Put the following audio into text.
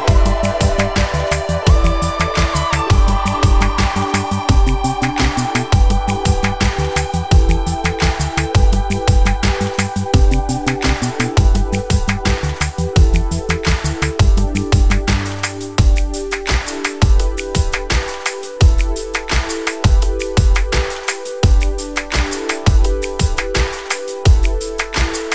(no speech)